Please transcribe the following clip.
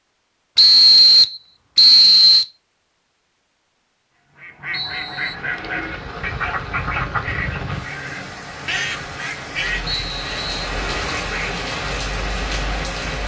(no speech)